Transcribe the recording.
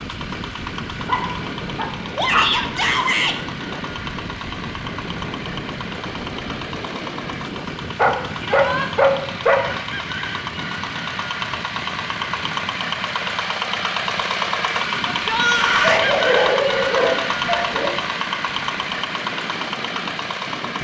What are you doing?